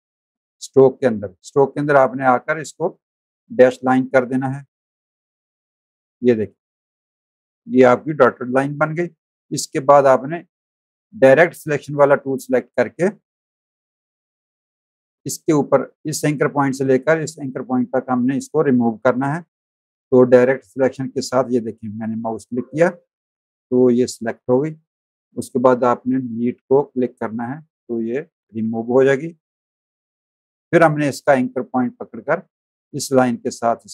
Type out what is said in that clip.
Stroke के अंदर आपने आकर इसको डैश लाइन कर देना है। ये देखिए, ये आपकी डॉटेड लाइन बन गई। इसके बाद आपने डायरेक्ट सिलेक्शन वाला टूल सेलेक्ट करके इसके ऊपर इस एंकर पॉइंट से लेकर इस एंकर पॉइंट तक हमने इसको रिमूव करना है। तो डायरेक्ट सिलेक्शन के साथ ये देखिए, मैंने माउस क्लिक किया तो ये सिलेक्ट हो गई। उसके बाद आपने डिलीट को क्लिक करना है तो ये रिमूव हो जाएगी। फिर हमने इसका एंकर पॉइंट पकड़कर इस लाइन के साथ